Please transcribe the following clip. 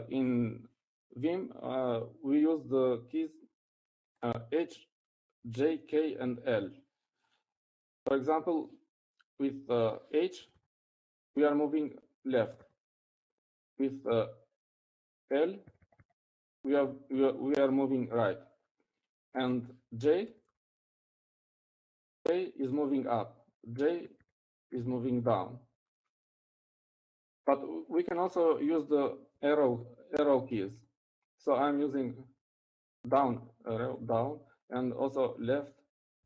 In Vim, we use the keys H, J, K, and L. For example, with H, we are moving left. With L, we are moving right. And J is moving up. J is moving down. But we can also use the arrow keys. So I'm using down arrow, down, and also left